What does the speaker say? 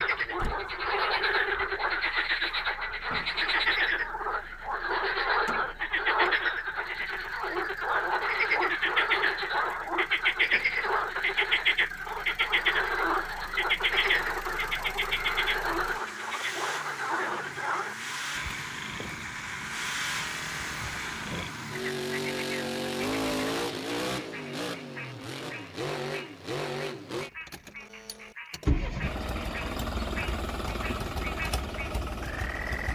(no speech)